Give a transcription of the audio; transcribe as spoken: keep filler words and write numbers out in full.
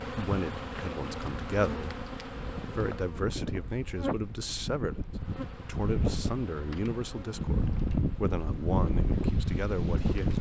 when it had once come together, the very diversity of natures would have dissevered it, torn it asunder in universal discord, were there not one who keeps together what he has